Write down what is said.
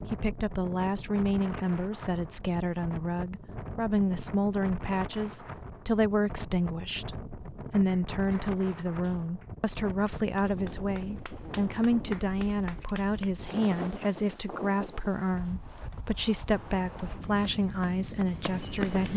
He picked up the last remaining embers that had scattered on the rug, rubbing the smoldering patches till they were extinguished, and then turned to leave the room, just her roughly out of his way, and coming to Diana put out his hand as if to grasp her arm, but she stepped back with flashing eyes and a gesture that